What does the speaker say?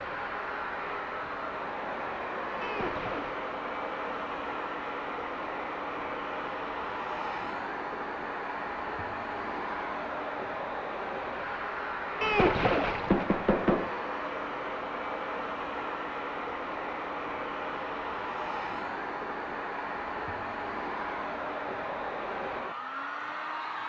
(no speech)